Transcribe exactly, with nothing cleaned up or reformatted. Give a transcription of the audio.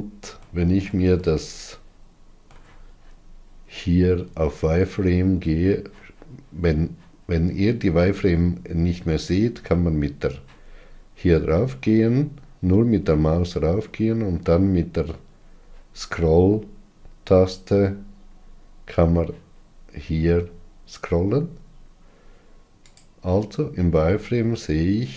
Wenn ich mir das hier auf Wireframe gehe, wenn, wenn ihr die Wireframe nicht mehr seht, kann man mit der hier drauf gehen, nur mit der Maus drauf gehen und dann mit der Scroll-Taste kann man hier scrollen. Also im Wireframe sehe ich